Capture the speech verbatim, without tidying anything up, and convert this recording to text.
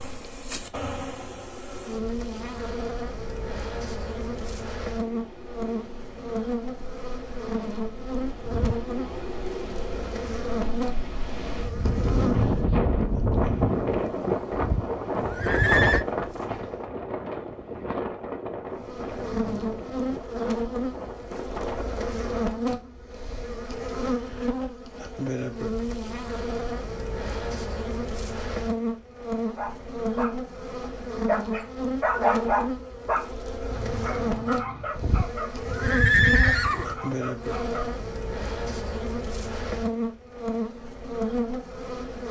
Very good.